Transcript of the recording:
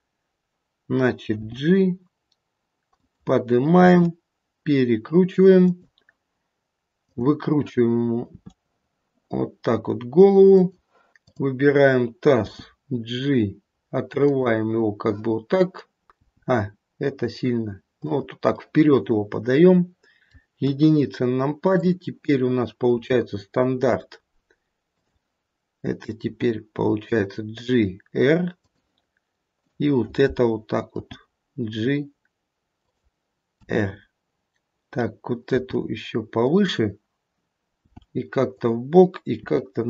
Значит, G. Поднимаем, перекручиваем, выкручиваем вот так вот голову, выбираем таз G, отрываем его как бы вот так, это сильно, вот так вперед его подаем, единица на нампаде, теперь у нас получается стандарт, это теперь получается GR, и вот это вот так вот GR. Так, вот эту еще повыше. И как-то в бок, и как-то